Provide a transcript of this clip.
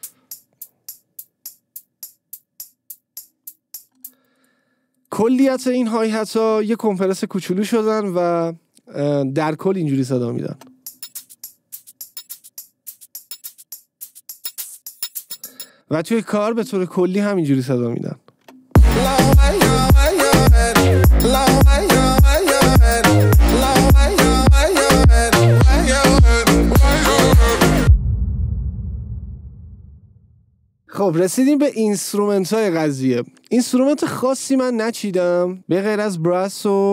کلیت این هایهت ها یه کمپرس کوچولو شدن و در کل اینجوری صدا میدن. و توی کار به طور کلی همینجوری صدا میدن. خب رسیدیم به اینسترومنت های قضیه. اینسترومنت خاصی من نچیدم به غیر از براس و